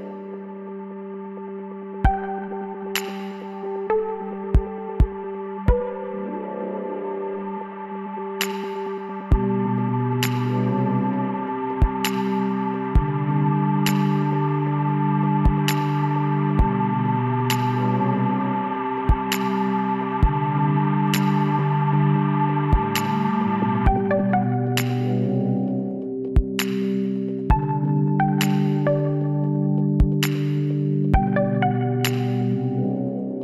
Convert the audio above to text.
(no speech)